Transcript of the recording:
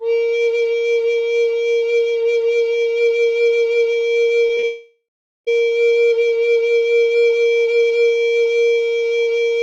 (no speech)